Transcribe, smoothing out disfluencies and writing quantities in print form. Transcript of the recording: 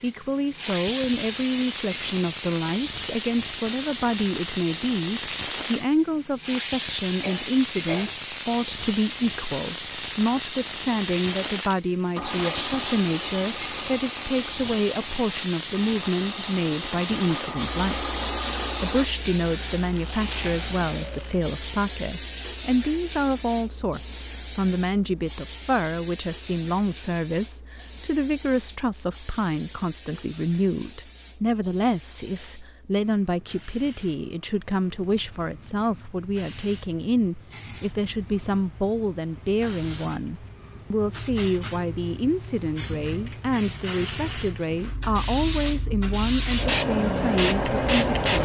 Equally so, in every reflection of the light against whatever body it may be, the angles of reflection and incidence ought to be equal, notwithstanding that the body might be of such a nature that it takes away a portion of the movement made by the incident light. A bush denotes the manufacture as well as the sale of sake, and these are of all sorts, from the mangy bit of fir which has seen long service, to the vigorous truss of pine constantly renewed. Nevertheless, if, led on by cupidity, it should come to wish for itself what we are taking in, if there should be some bold and daring one, we'll see why the incident ray and the reflected ray are always in one and the same plane perpendicular